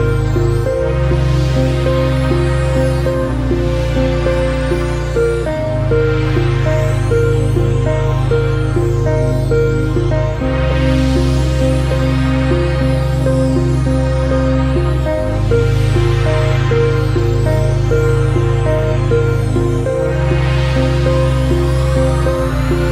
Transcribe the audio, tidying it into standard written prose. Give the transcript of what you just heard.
(no speech)